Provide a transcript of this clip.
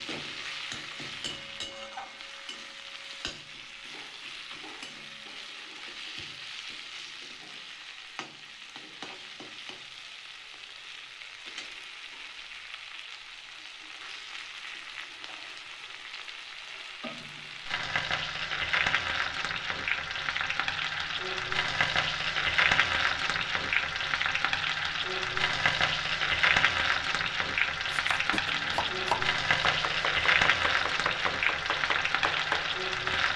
(no speech)